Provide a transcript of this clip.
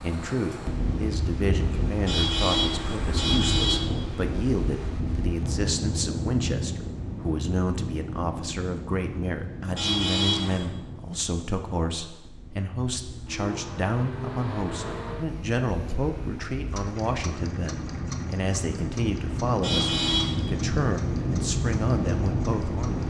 In truth, his division commander thought its purpose useless, but yielded to the insistence of Winchester, who was known to be an officer of great merit. Ajib and his men also took horse, and host charged down upon host. General Pope retreat on Washington then, and as they continued to follow us, he could turn and spring on them with both armies.